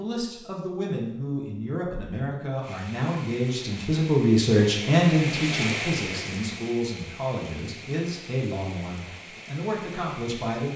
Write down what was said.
A list of the women who in Europe and America are now engaged in physical research and in teaching physics in schools and colleges is a long one, and the work accomplished by them